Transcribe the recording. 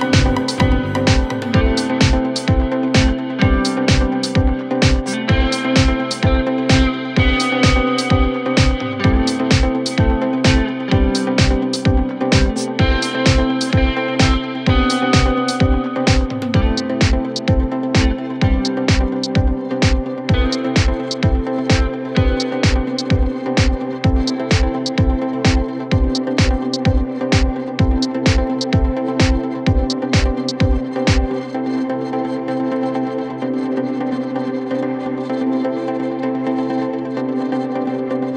(no speech)